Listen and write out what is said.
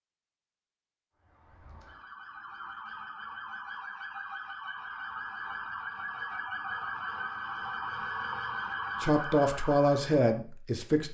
Chopped off Twala's head is fixed